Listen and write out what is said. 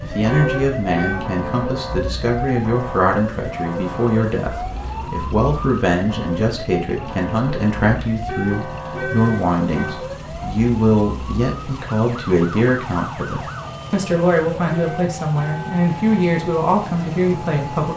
The energy of man can compass the discovery of your fraud and treachery before your death. If wealth, revenge, and just hatred can hunt and track you through your windings, you will yet be called to a dear account for them. Mr. Lawyer will find you a place somewhere, and in a few years we will all come to hear you play at public